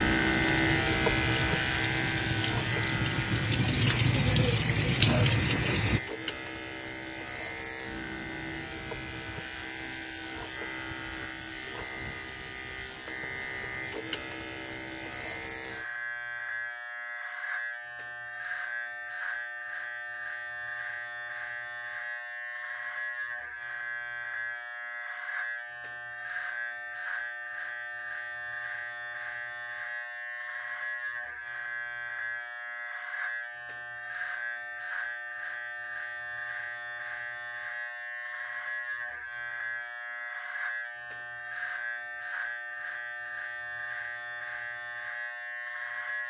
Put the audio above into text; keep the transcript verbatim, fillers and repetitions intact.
(no speech)